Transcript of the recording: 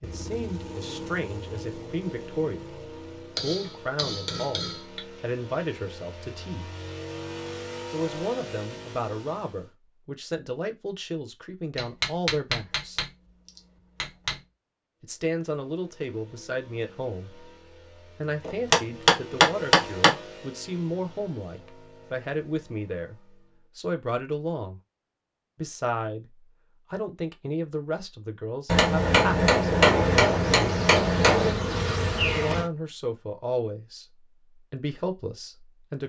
It seemed as strange as if Queen Victoria, gold crown and all, had invited herself to tea. There was one of them about a robber, which sent delightful chills creeping down all their backs. It stands on a little table beside me at home, and I fancied that the water cure would seem more homelike if I had it with me there, so I brought it along. Beside, I don't think any of the rest of the girls have half as much. She can lie on her sofa always, and be helpless and a